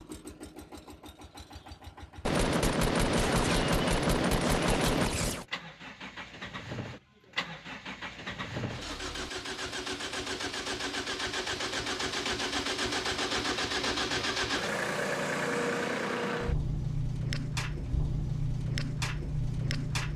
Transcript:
(no speech)